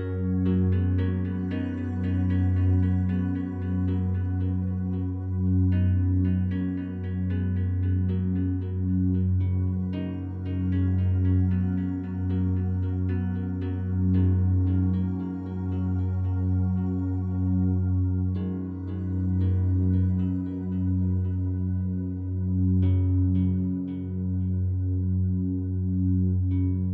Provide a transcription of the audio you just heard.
(no speech)